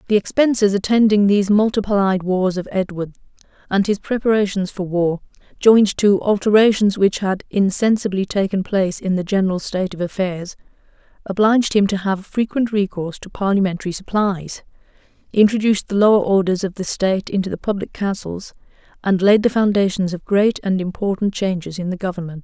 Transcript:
The expenses attending these multiplied wars of Edward, and his preparations for war, joined to alterations which had insensibly taken place in the general state of affairs, obliged him to have frequent recourse to parliamentary supplies, introduced the lower orders of the state into the public castles, and laid the foundations of great and important changes in the government.